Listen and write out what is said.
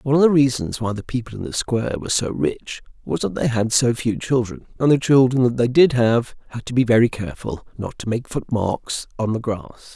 One of the reasons why the people in the square were so rich was that they had so few children, and the children that they did have had to be very careful not to make footmarks on the grass.